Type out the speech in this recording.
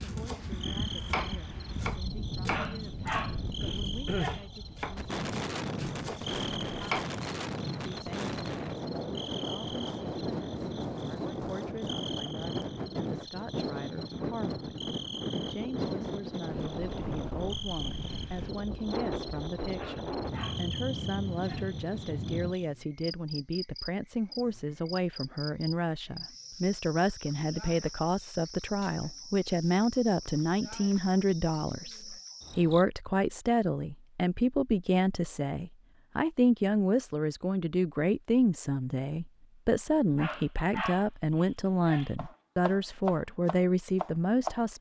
As one can guess from the picture, and her son loved her just as dearly as he did when he beat the prancing horses away from her in Russia. Mr. Ruskin had to pay the costs of the trial, which had mounted up to $1,900. He worked quite steadily, and people began to say, "I think young Whistler is going to do great things someday." But suddenly he packed up and went to London, Sutter's Fort, where they received the most hospitable